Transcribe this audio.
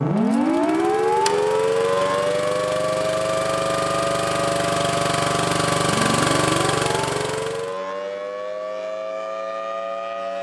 (no speech)